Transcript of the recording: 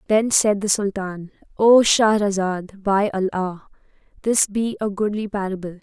Then said the Sultan, "O Shahrazad, by Allah, this be a goodly parable.